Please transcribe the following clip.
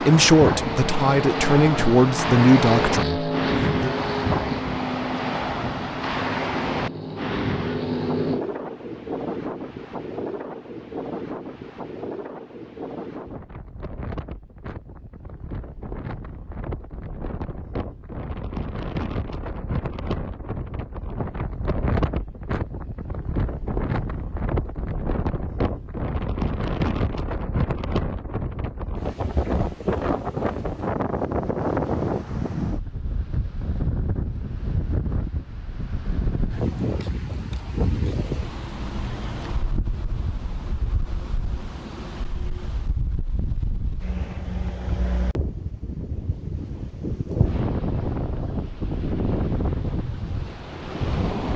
In short, the tide turning towards the new doctrine.